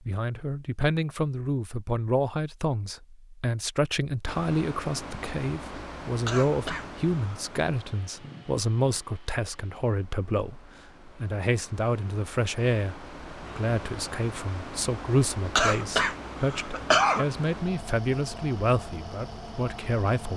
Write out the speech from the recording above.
behind her, depending from the roof upon rawhide thongs, and stretching entirely across the cave was a row of human skeletons. It was a most grotesque and horrid tableau, and I hastened out into the fresh air, glad to escape from so gruesome a place. Perched has made me fabulously wealthy, but what care I for